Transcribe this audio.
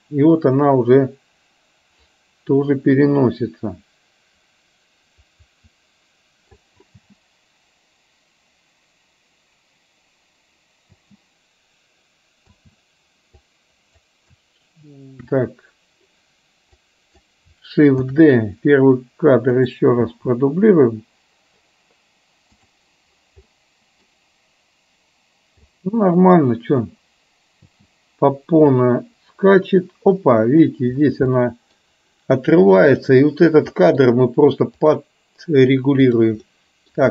И вот она уже тоже переносится. Так, Shift-D, первый кадр еще раз продублируем. Ну, нормально, что? Попона скачет. Опа, видите, здесь она отрывается. И вот этот кадр мы просто подрегулируем.